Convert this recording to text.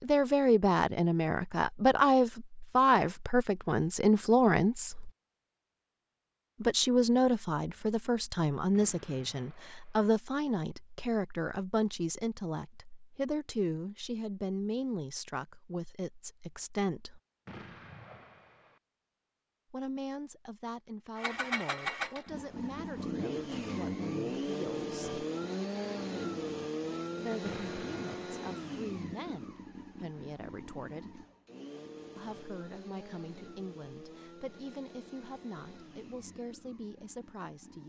They're very bad in America, but I've 5 perfect ones in Florence." But she was notified for the first time on this occasion of the finite character of Bunchie's intellect. Hitherto she had been mainly struck with its extent. When a man's of that infallible mold, what does it matter to him what he feels? "They're the companions of free men," Henrietta retorted. "You have heard of my coming to England, but even if you have not, it will scarcely be a surprise to